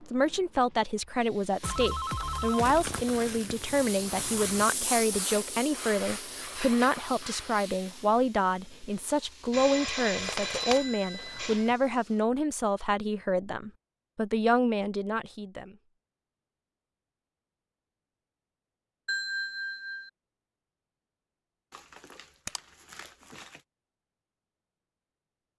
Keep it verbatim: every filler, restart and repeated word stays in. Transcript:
The merchant felt that his credit was at stake, and whilst inwardly determining that he would not carry the joke any further, could not help describing Wali Dad in such glowing terms that the old man would never have known himself had he heard them. But the young man did not heed them.